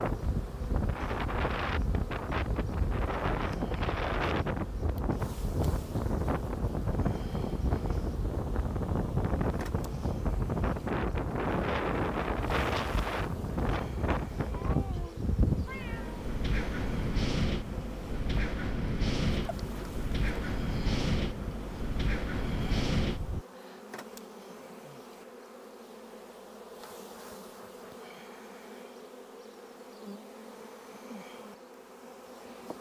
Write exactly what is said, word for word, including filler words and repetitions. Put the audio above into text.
(no speech)